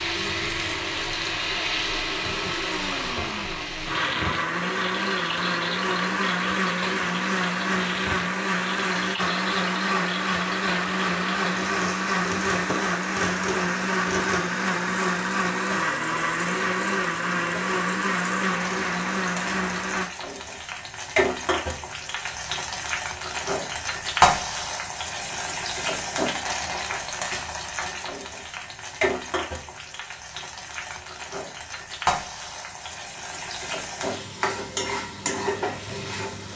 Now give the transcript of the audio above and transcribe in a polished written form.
(no speech)